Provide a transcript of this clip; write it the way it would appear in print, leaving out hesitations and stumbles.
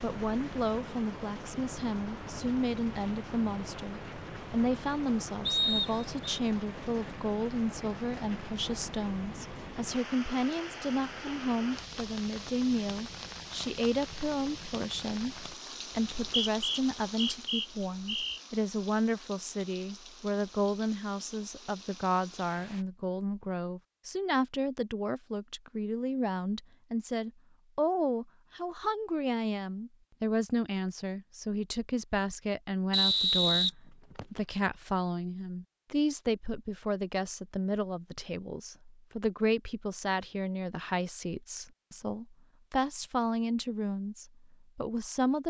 But one blow from the blacksmith's hammer soon made an end of the monster, and they found themselves in a vaulted chamber full of gold and silver and precious stones. As her companions did not come home for their midday meal, she ate up her own portion, and put the rest in the oven to keep warm. It is a wonderful city, where the golden houses of the gods are in the golden grove. Soon after the dwarf looked greedily round, and said, "Oh, how hungry I am!" There was no answer, so he took his basket and went out the door, the cat following him. These they put before the guests at the middle of the tables, for the great people sat here near the high seats, fast falling into ruins. But with some of the